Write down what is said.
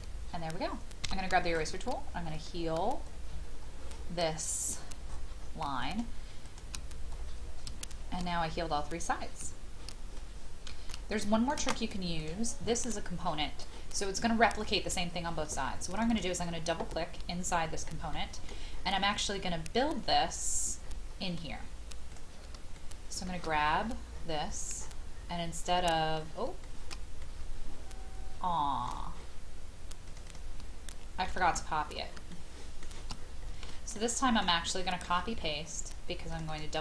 And there we go. I'm going to grab the eraser tool. I'm going to heal this line. And now I healed all 3 sides. There's one more trick you can use. This is a component, so it's going to replicate the same thing on both sides. So what I'm going to do is I'm going to double click inside this component, and I'm actually going to build this in here. So I'm going to grab this, and instead of, I forgot to copy it. So this time I'm actually going to copy paste, because I'm going to double